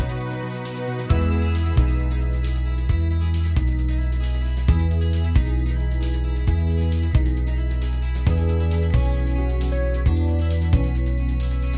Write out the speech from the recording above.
(no speech)